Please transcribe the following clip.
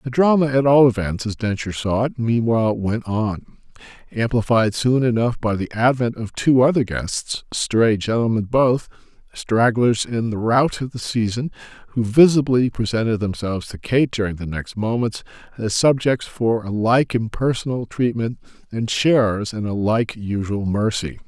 The drama, at all events, as Densher saw it, meanwhile went on, amplified soon enough by the advent of two other guests, stray gentlemen both, stragglers in the rout of the season, who visibly presented themselves to Kate during the next moments as subjects for alike impersonal treatment and sharers in a like usual mercy.